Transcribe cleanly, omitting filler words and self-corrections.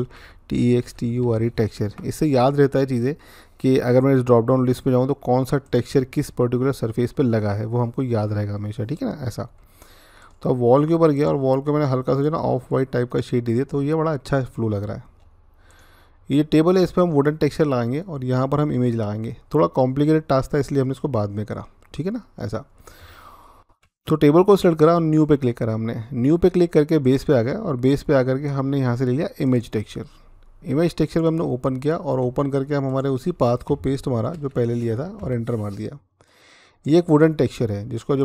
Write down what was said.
TEXTURE texture. इससे याद रहता है चीज़ें कि अगर मैं इस ड्रॉप डाउन लिस्ट में जाऊँ तो कौन सा टेक्सचर किस पर्टिकुलर सरफेस पे लगा है, वो हमको याद रहेगा हमेशा, ठीक है ना, ऐसा। तो अब वॉल के ऊपर गया और वॉल को मैंने हल्का सा जो ना ऑफ वाइट टाइप का शेड दे दिया, तो ये बड़ा अच्छा फ्लो लग रहा है। ये टेबल है, इस पर हम वुडन टेक्सचर लगाएंगे और यहाँ पर हम इमेज लगाएंगे। थोड़ा कॉम्प्लिकेटेड टास्क था इसलिए हमने इसको बाद में करा, ठीक है ना, ऐसा। तो टेबल को सेलेक्ट करा और न्यू पे क्लिक करा हमने। न्यू पे क्लिक करके बेस पे आ गया और बेस पे आकर के हमने यहाँ से ले लिया इमेज टेक्सचर। इमेज टेक्सचर में हमने ओपन किया और ओपन करके हम हमारे उसी पाथ को पेस्ट मारा जो पहले लिया था और एंटर मार दिया। ये एक वुडन टेक्सचर है जिसको